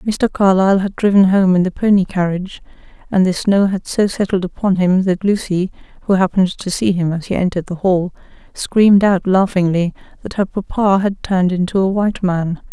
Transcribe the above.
Mr. Carlyle had driven home in the pony carriage, and the snow had so settled upon him that Lucy, who happened to see him as he entered the hall, screamed out laughingly that her papa had turned into a white man.